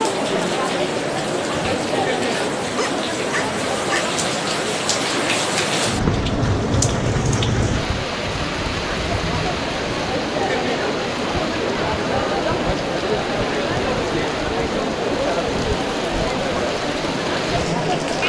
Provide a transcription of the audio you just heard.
(no speech)